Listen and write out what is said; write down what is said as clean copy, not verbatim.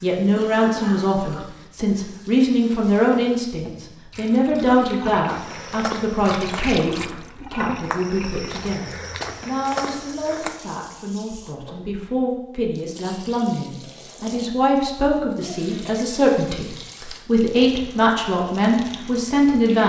Yet no ransom was offered, since, reasoning from their own instincts, they never doubted that, after the price was paid, the captive would be put to death. Now it was the lowest fact for Northrotton before Phineas left London, and his wife spoke of the siege as a certainty. With 8 matchlock men, was sent in advance